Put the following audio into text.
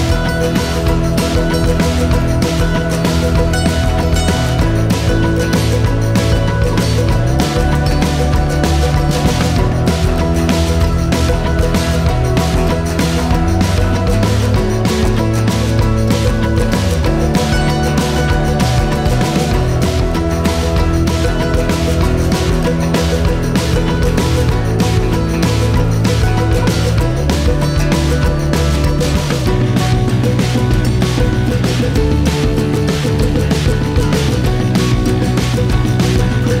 (no speech)